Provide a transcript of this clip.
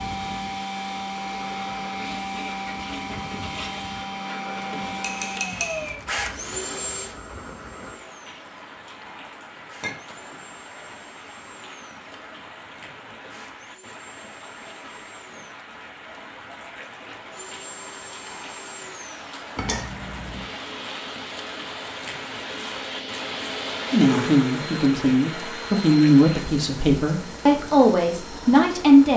Now, Henry, he continued, looking at me with a piece of paper. Like always, night and day.